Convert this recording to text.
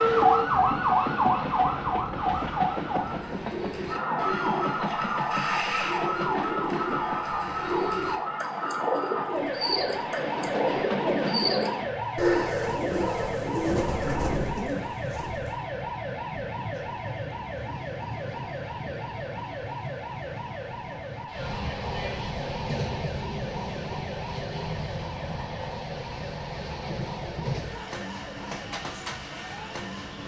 (no speech)